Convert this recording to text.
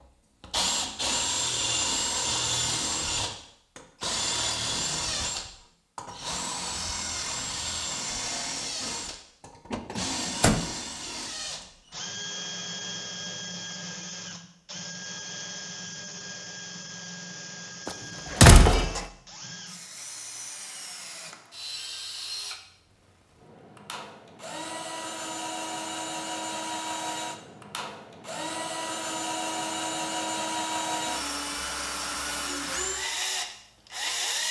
(no speech)